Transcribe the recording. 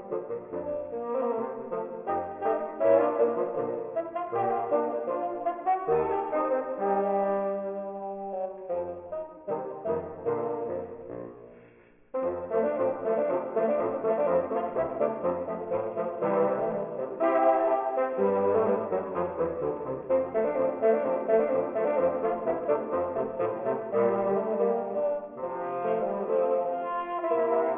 (no speech)